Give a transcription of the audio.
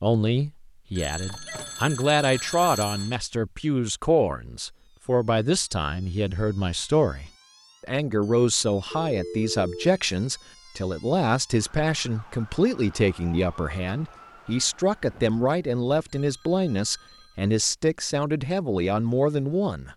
Only, he added, I'm glad I trod on Master Pugh's corns, for by this time he had heard my story. Anger rose so high at these objections, till at last, his passion completely taking the upper hand, he struck at them right and left in his blindness, and his stick sounded heavily on more than one.